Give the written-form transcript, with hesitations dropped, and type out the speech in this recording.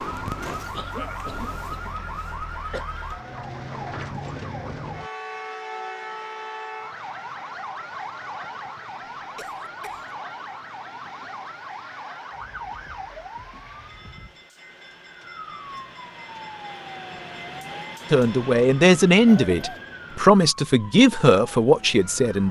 Turned away, and there's an end of it. Promised to forgive her for what she had said and